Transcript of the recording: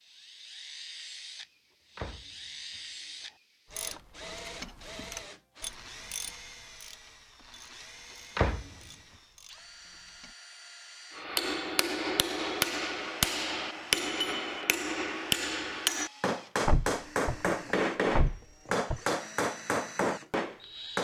(no speech)